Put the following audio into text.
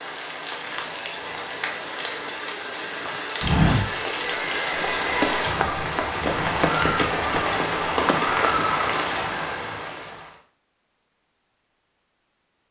(no speech)